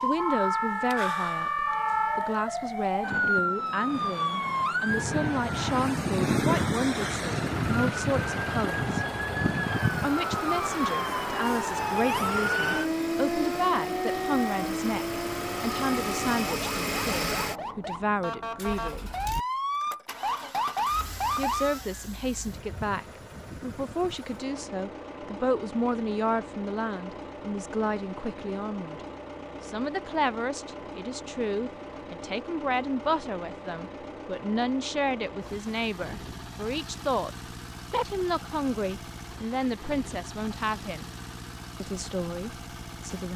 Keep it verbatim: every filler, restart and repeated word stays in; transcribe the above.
The windows were very high up. The glass was red, blue and green, and the sunlight shone through quite wondrously in all sorts of colours. On which the messenger, to Alice's great amusement, opened a bag that hung round his neck and handed a sandwich to the king, who devoured it greedily. He observed this and hastened to get back, but before she could do so, the boat was more than a yard from the land and was gliding quickly onward. Some of the cleverest, it is true, had taken bread and butter with them, but none shared it with his neighbour, for each thought, let him look hungry, and then the princess won't have him. Little story, said the